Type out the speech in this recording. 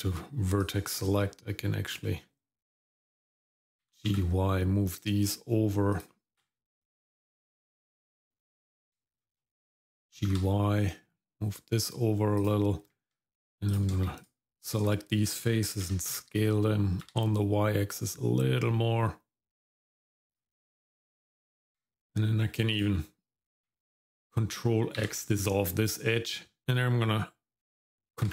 to vertex select, I can actually GY move these over. GY, move this over a little, and I'm gonna select these faces and scale them on the Y-axis a little more. And then I can even Control X dissolve this edge, and then I'm gonna